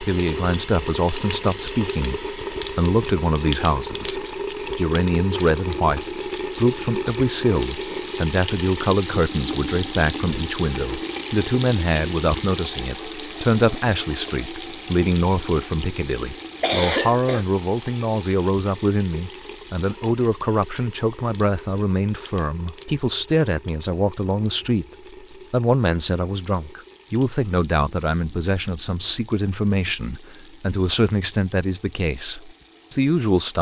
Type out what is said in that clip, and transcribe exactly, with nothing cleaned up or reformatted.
Ilya glanced up as Austin stopped speaking and looked at one of these houses. Geraniums, red and white, drooped from every sill, and daffodil-colored curtains were draped back from each window. The two men had, without noticing it, turned up Ashley Street, leading northward from Piccadilly. Though horror and revolting nausea rose up within me, and an odor of corruption choked my breath, I remained firm. People stared at me as I walked along the street, and one man said I was drunk. You will think, no doubt, that I am in possession of some secret information, and to a certain extent that is the case. It's the usual stuff.